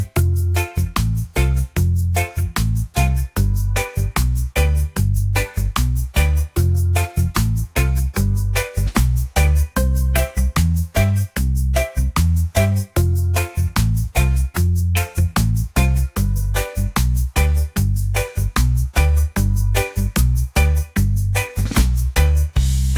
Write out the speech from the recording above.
(no speech)